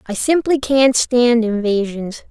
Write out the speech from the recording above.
I simply can't stand invasions.